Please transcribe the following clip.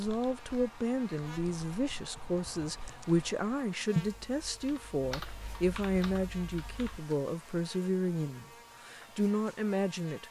resolve to abandon these vicious courses, which I should detest you for, if I imagined you capable of persevering in. Do not imagine it,